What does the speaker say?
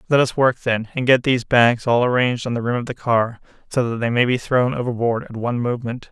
Let us work then, and get these bags all arranged on the rim of the car, so that they may be thrown overboard at one movement.